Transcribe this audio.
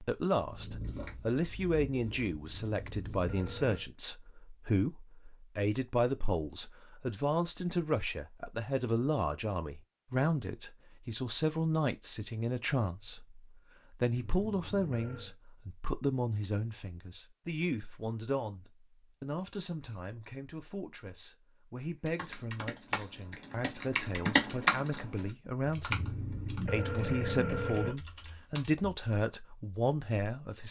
At last a Lithuanian Jew was selected by the insurgents, who, aided by the Poles, advanced into Russia at the head of a large army. Round it he saw several knights sitting in a trance. Then he pulled off their rings and put them on his own fingers. The youth wandered on, and after some time came to a fortress, where he begged for a night's lodging, wagged their tails quite amicably around him, ate what he set before them, and did not hurt one hair of his